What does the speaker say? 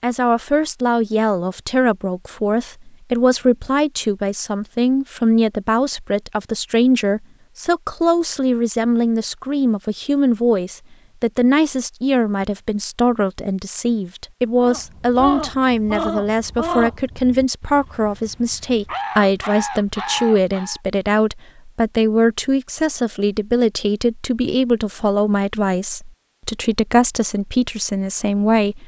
As our first loud yell of terror broke forth, it was replied to by something from near the bowsprit of the stranger, so closely resembling the scream of a human voice that the nicest ear might have been startled and deceived. It was a long time, nevertheless, before I could convince Parker of his mistake. I advised them to chew it and spit it out, but they were too excessively debilitated to be able to follow my advice. To treat Augustus and Peterson the same way